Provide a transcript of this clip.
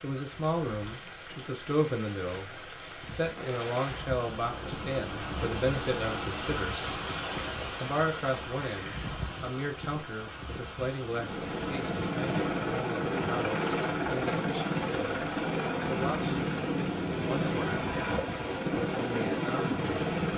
It was a small room with a stove in the middle, set in a long shallow box of sand for the benefit of the spitter. A bar across one end, a mere counter with a sliding glass case behind it holding the bottles, and an efficient fill. The lobster in one corner was only an hour.